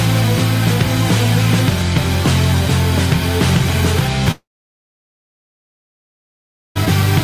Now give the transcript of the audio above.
(no speech)